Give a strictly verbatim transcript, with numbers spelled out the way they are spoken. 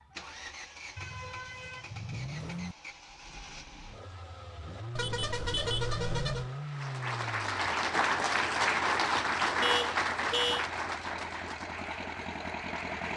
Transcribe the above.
(no speech)